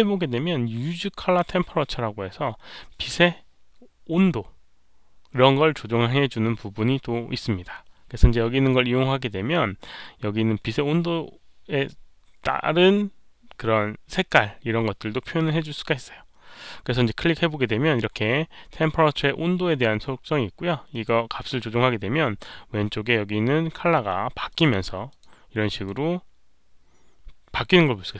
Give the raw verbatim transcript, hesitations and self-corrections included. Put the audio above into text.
보게 되면 유즈 컬러 템퍼러처라고 해서 빛의 온도 이런 걸 조정해 주는 부분이 또 있습니다. 그래서 이제 여기 있는 걸 이용하게 되면 여기 있는 빛의 온도에 따른 그런 색깔 이런 것들도 표현을 해줄 수가 있어요. 그래서 이제 클릭해 보게 되면 이렇게 템퍼러처의 온도에 대한 속성이 있고요. 이거 값을 조정하게 되면 왼쪽에 여기 있는 컬러가 바뀌면서 이런 식으로 바뀌는 걸 볼 수가 있어요.